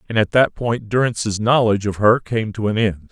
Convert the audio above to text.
and at that point Durance's knowledge of her came to an end.